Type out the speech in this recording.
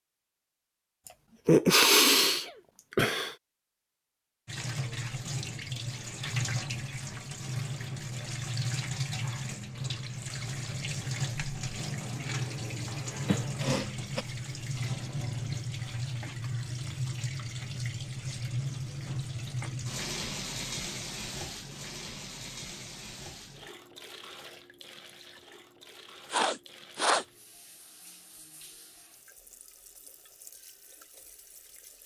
(no speech)